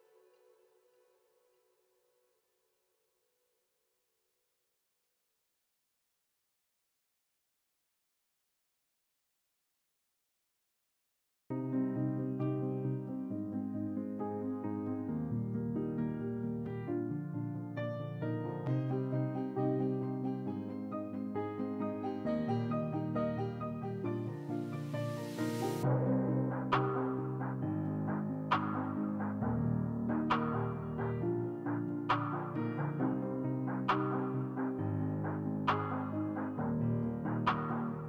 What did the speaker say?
(no speech)